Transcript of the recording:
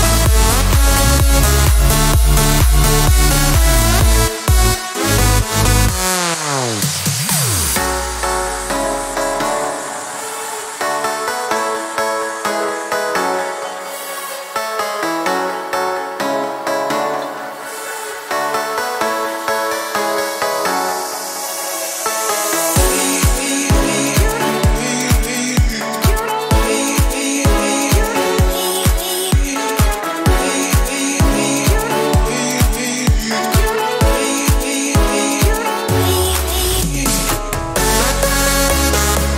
(no speech)